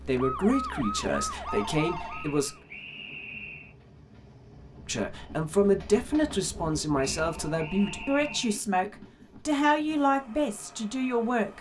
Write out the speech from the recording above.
They were great creatures. They came, it was... and from a definite response in myself to their beauty. Cigarette you smoke, to how you like best to do your work.